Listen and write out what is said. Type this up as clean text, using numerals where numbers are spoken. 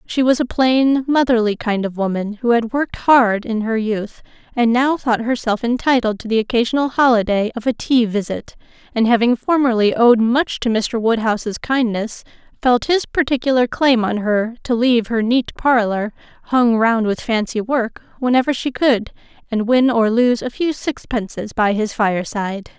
She was a plain, motherly kind of woman who had worked hard in her youth and now thought herself entitled to the occasional holiday of a tea visit, and having formerly owed much to Mr. Woodhouse's kindness, felt his particular claim on her to leave her neat parlor, hung round with fancy work, whenever she could, and win or lose a few sixpences by his fireside.